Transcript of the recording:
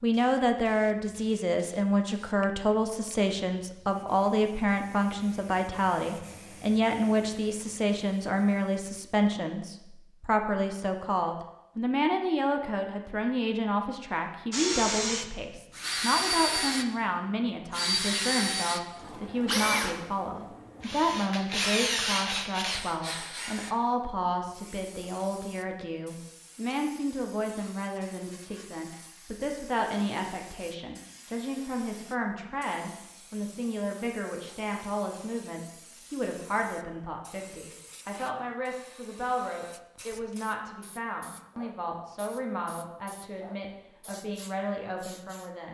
We know that there are diseases in which occur total cessations of all the apparent functions of vitality, and yet in which these cessations are merely suspensions, properly so called. When the man in the yellow coat had thrown the agent off his track, he redoubled his pace, not without turning round many a time to assure himself that he was not being followed. At that moment the great clock struck 12, and all paused to bid the old dear adieu. The man seemed to avoid them rather than to seek them, but this without any affectation. Judging from his firm tread, from the singular vigor which stamped all his movements, he would have hardly been thought 50. I felt my wrist for the bell rope. It was not to be found. Only vault so remodeled as to admit of being readily opened from within.